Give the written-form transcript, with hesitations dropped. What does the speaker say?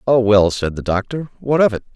"Oh, well," said the doctor, "what of it?"